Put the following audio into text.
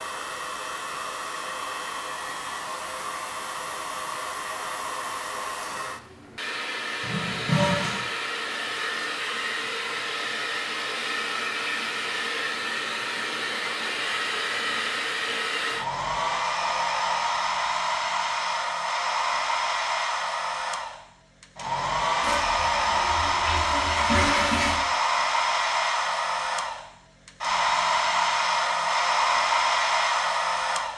(no speech)